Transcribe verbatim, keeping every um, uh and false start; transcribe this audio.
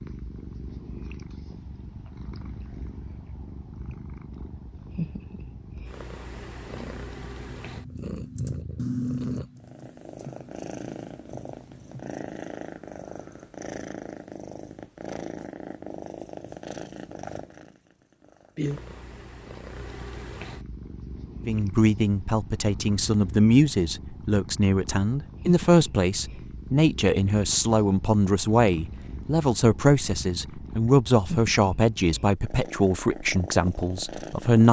Breathing, palpitating son of the Muses lurks near at hand. In the first place, nature in her slow and ponderous way levels her processes and rubs off her sharp edges by perpetual friction examples of her